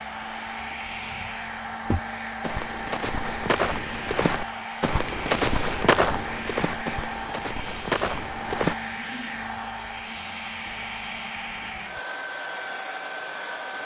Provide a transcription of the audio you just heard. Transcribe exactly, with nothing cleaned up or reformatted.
(no speech)